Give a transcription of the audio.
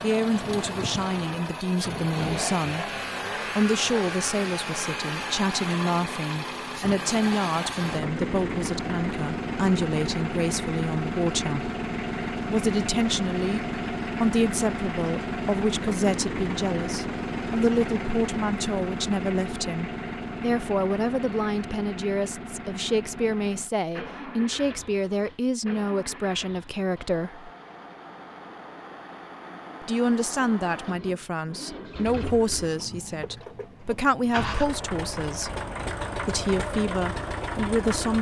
Air and water were shining in the beams of the morning sun. On the shore the sailors were sitting, chatting and laughing, and at 10 yards from them the boat was at anchor, undulating gracefully on the water. Was it intentionally, on the inseparable of which Cosette had been jealous, on the little portmanteau which never left him? Therefore, whatever the blind panegyrists of Shakespeare may say, in Shakespeare there is no expression of character. Do you understand that, my dear Franz? No horses, he said. But can't we have post horses? The tea of fever, and with a sombre